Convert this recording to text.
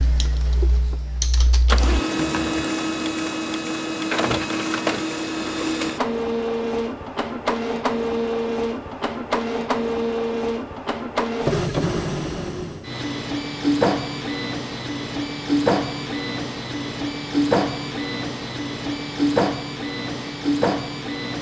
(no speech)